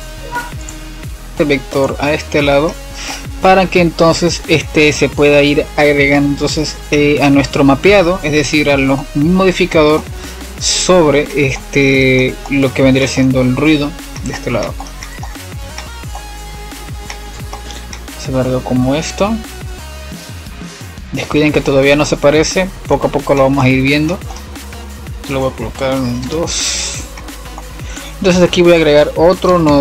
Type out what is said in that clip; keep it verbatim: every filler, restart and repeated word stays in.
este vector a este lado, para que entonces este se pueda ir agregando entonces eh, a nuestro mapeado, es decir, a lo, un modificador sobre este lo que vendría siendo el ruido de este lado. Se ve algo como esto. Descuiden que todavía no se parece, poco a poco lo vamos a ir viendo. Lo voy a colocar en dos. Entonces aquí voy a agregar otro nodo.